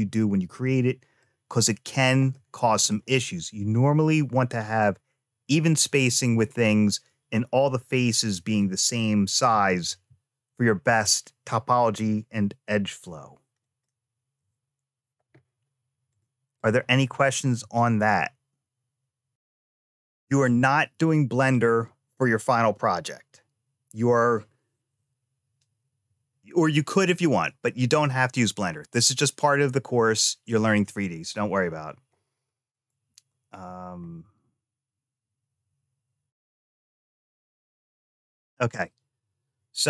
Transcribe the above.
you do when you create it, because it can cause some issues. You normally want to have even spacing with things and all the faces being the same size for your best topology and edge flow. Are there any questions on that? You are not doing Blender for your final project. Or you could if you want, but you don't have to use Blender. This is just part of the course. You're learning 3D, so don't worry about it. Okay. So